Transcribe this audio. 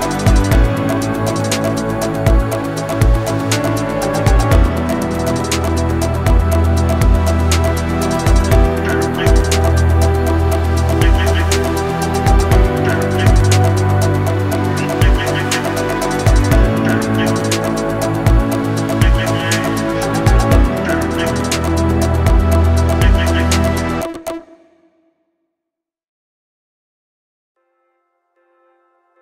(no speech)